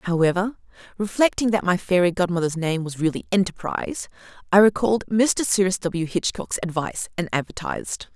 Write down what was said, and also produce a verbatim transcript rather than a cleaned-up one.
However, reflecting that my fairy godmother's name was really Enterprise, I recalled Mister Cyrus W. Hitchcock's advice and advertised.